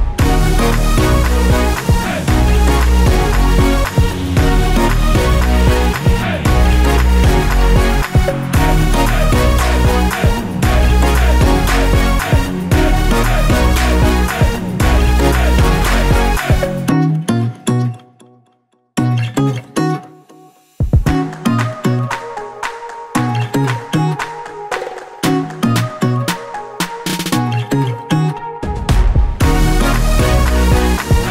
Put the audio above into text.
(no speech)